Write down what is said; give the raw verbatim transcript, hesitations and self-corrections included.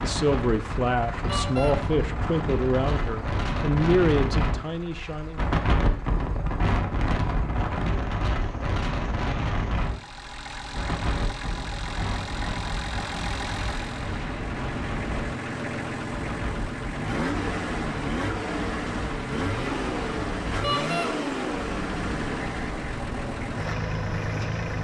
The silvery flash of small fish twinkled around her, and myriads of tiny shining...